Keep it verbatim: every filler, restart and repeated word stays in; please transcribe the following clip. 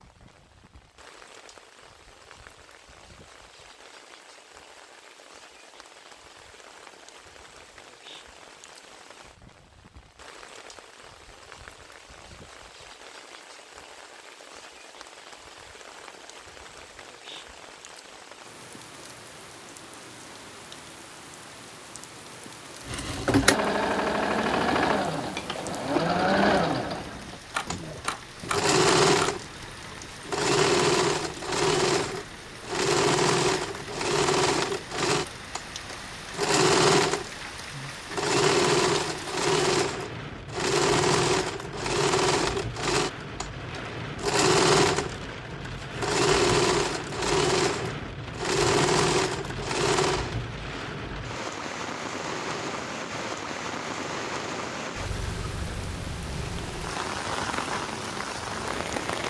(no speech)